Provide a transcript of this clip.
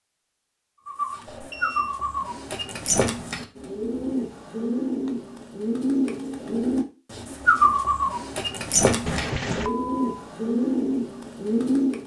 (no speech)